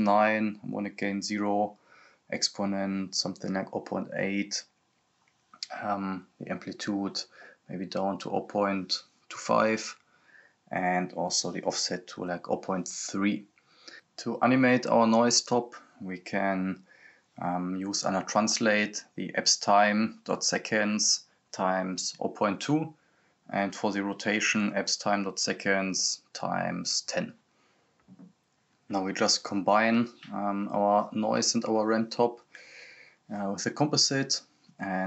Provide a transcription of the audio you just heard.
9, I want to gain 0 exponent, something like 0.8, the amplitude maybe down to 0.25, and also the offset to like 0.3. To animate our noise stop, we can use under translate the EPS time.seconds times 0.2, and for the rotation EPS time.seconds times 10. Now we just combine our noise and our rend top with the composite, and